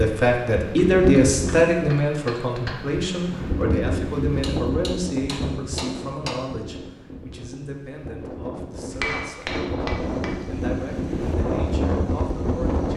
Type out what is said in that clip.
The fact that either the aesthetic demand for contemplation or the ethical demand for renunciation proceed from a knowledge which is independent of the service and directly in the nature of the work.